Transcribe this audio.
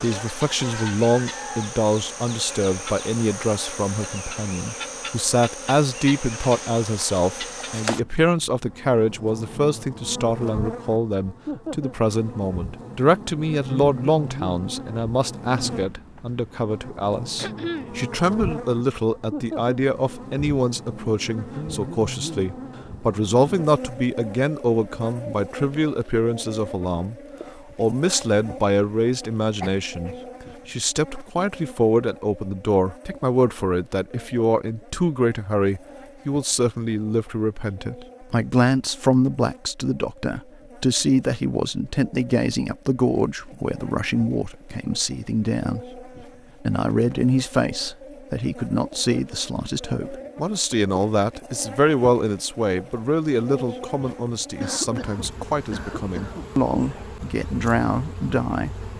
These reflections were long indulged undisturbed by any address from her companion, who sat as deep in thought as herself, and the appearance of the carriage was the first thing to startle and recall them to the present moment. "Direct to me at Lord Longtown's, and I must ask it," under cover to Alice. She trembled a little at the idea of anyone's approaching so cautiously, but resolving not to be again overcome by trivial appearances of alarm, or misled by a raised imagination, she stepped quietly forward and opened the door. "Take my word for it that if you are in too great a hurry, you will certainly live to repent it." I glanced from the blacks to the doctor, to see that he was intently gazing up the gorge where the rushing water came seething down, and I read in his face that he could not see the slightest hope. "Modesty and all that is very well in its way, but really a little common honesty is sometimes quite as becoming." "Long, get drowned, die,